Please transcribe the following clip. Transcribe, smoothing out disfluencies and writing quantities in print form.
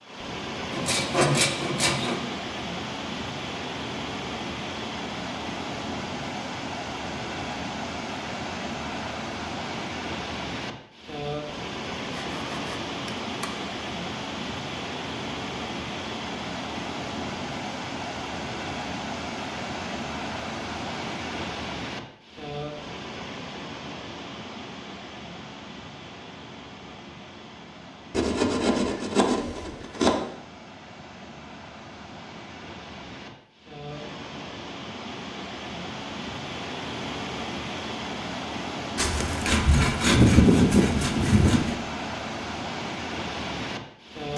(no speech)